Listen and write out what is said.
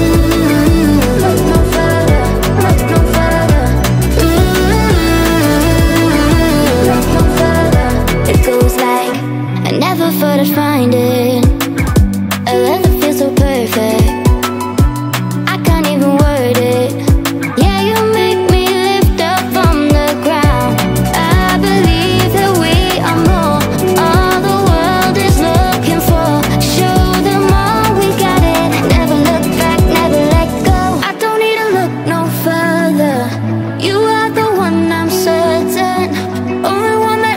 It goes like, I never thought I'd find it, a love that feels so perfect. I can't even word it. Yeah, you make me lift up from the ground. I believe that we are more, all the world is looking for. Show them all we got it. Never look back, never let go. I don't need to look no further. You are the one I'm certain, only one that